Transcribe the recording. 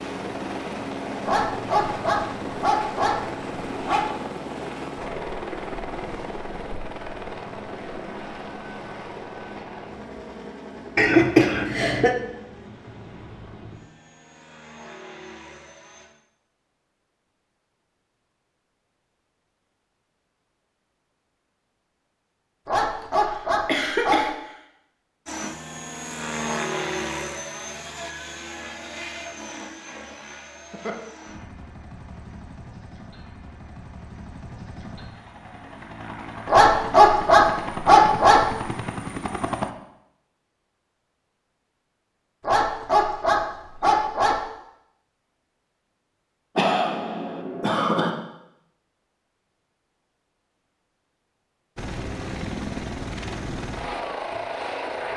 (no speech)